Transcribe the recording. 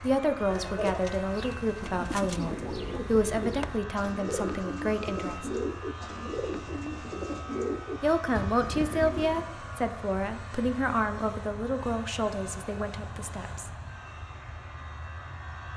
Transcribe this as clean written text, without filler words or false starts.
The other girls were gathered in a little group about Eleanor, who was evidently telling them something of great interest. "You'll come, won't you, Sylvia?" said Flora, putting her arm over the little girl's shoulders as they went up the steps.